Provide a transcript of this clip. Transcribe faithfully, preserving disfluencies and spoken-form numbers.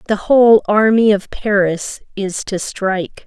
The whole army of Paris is to strike.